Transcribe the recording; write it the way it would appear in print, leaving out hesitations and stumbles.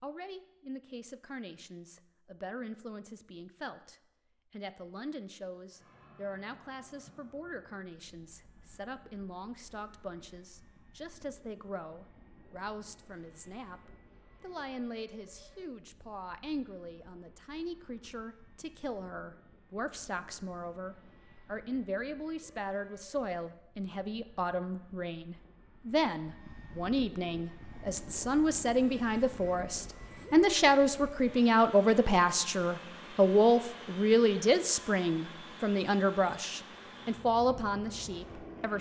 Already, in the case of carnations, a better influence is being felt, and at the London shows, there are now classes for border carnations, set up in long-stalked bunches. Just as they grow, roused from his nap, the lion laid his huge paw angrily on the tiny creature to kill her. Dwarf stalks, moreover, are invariably spattered with soil in heavy autumn rain. Then, one evening, as the sun was setting behind the forest and the shadows were creeping out over the pasture, a wolf really did spring from the underbrush and fall upon the sheep.